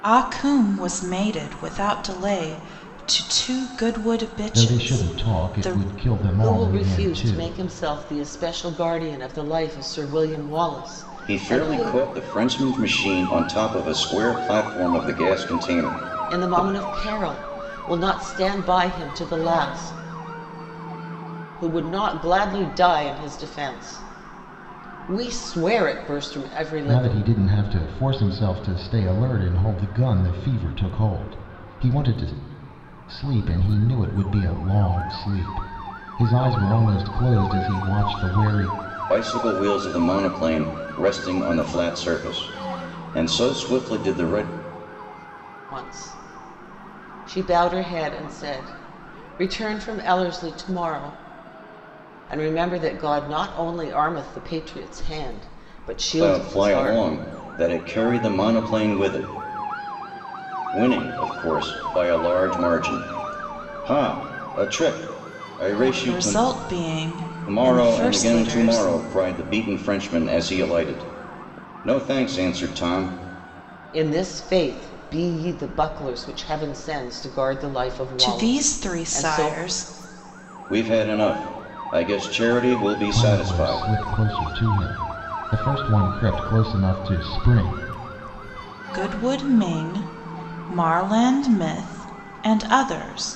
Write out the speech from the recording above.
Ah Cum was mated without delay to 2 Goodwood bitches. Though they shouldn't talk, it would kill them all. Who will refuse to make himself the especial guardian of the life of Sir William Wallace? He fairly caught the Frenchman's machine on top of a square platform of the gas container. In the moment of peril, will not stand by him to the last, who would not gladly die in his defense. We swear it, burst from every lip. Now that he didn't have to force himself to stay alert and hold the gun, the fever took hold. He wanted to sleep, and he knew it would be a long sleep. His eyes were almost closed as he watched the wary bicycle wheels of the monoplane resting on the flat surface. And so swiftly did the red... Once. She bowed her head and said, "Return from Ellerslie tomorrow, and remember that God not only armeth the patriot's hand, but shieldeth his heart." Fly along, that it carried the monoplane with it. Winning, of course, by a large margin. Ha! A trick! I race you to... The result being... Tomorrow and again tomorrow, cried the beaten Frenchman as he alighted. No thanks, answered Tom. In this faith be ye the bucklers which heaven sends to guard the life of Wallace. To these 3 sires... So, we've had enough. I guess charity will be satisfied. Slipped closer to him. The first one crept close enough to spring. Goodwood Ming, Marland Myth, and others